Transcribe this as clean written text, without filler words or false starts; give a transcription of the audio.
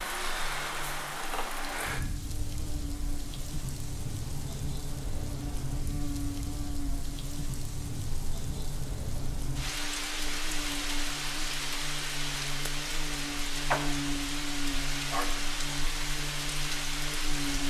(no speech)